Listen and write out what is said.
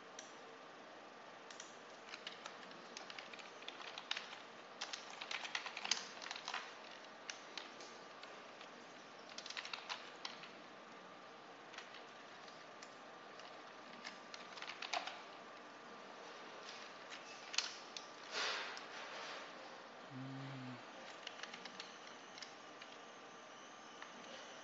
(no speech)